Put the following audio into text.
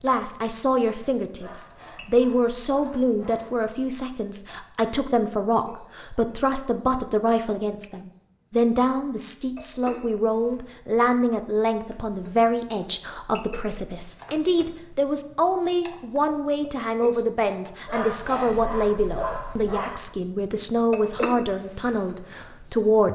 Last I saw your fingertips. They were so blue that for a few seconds I took them for rock, but thrust the butt of the rifle against them. Then down the steep slope we rolled, landing at length upon the very edge of the precipice. Indeed, there was only one way to hang over the bend and discover what lay below. The yak skin, where the snow was harder, tunneled toward